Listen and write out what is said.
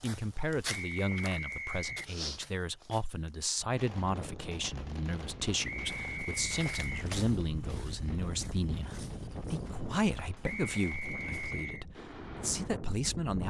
In comparatively young men of the present age, there is often a decided modification of the nervous tissues, with symptoms resembling those in neurasthenia. Be quiet, I beg of you, I pleaded. See that policeman on the